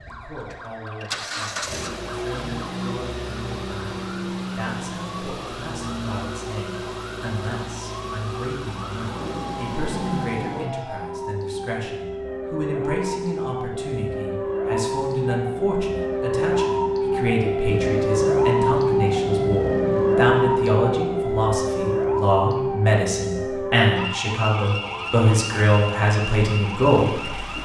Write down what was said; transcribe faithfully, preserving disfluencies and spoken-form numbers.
That's what classic clouds say. Unless I'm breaking my own. A person of greater enterprise than discretion, who in embracing an opportunity has formed an unfortunate attachment. He created patriotism and taught the nation's war, founded theology, philosophy, law, medicine, and Chicago. Though his grill has a plating of gold,